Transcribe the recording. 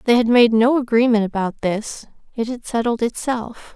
They had made no agreement about this. It had settled itself.